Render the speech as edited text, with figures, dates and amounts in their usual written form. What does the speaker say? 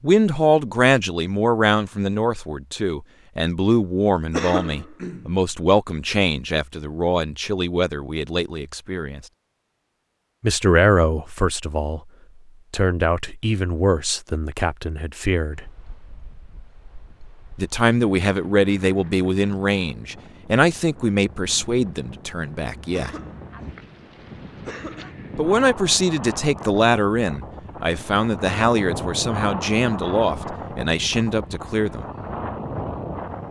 Wind hauled gradually more round from the northward, too, and blew warm and balmy, a most welcome change after the raw and chilly weather we had lately experienced. Mr. Arrow, first of all, turned out even worse than the captain had feared. The time that we have it ready, they will be within range, and I think we may persuade them to turn back yet. But when I proceeded to take the ladder in, I found that the halyards were somehow jammed aloft, and I shinned up to clear them.